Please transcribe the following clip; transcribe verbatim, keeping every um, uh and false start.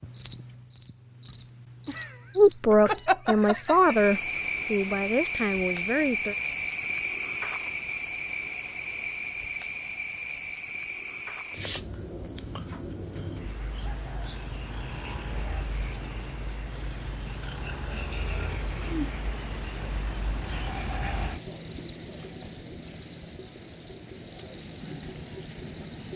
Brooke and my father, who by this time was very thirsty.